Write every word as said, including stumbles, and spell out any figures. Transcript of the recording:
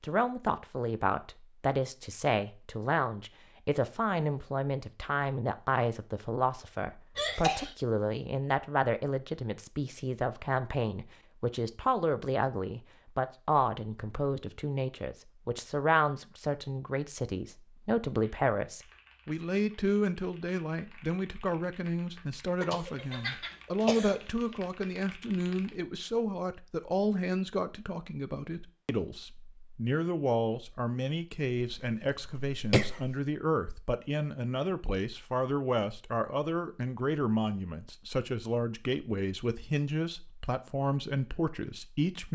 To roam thoughtfully about, that is to say, to lounge, is a fine employment of time in the eyes of the philosopher, particularly in that rather illegitimate species of campaign, which is tolerably ugly, but odd and composed of two natures, which surrounds certain great cities, notably Paris. We lay to until daylight, then we took our reckonings and started off again. Along about two o'clock in the afternoon it was so hot that all hands got to talking about it. Needles. Near the walls are many caves and excavations under the earth, but in another place farther west are other and greater monuments, such as large gateways with hinges, platforms, and porches, each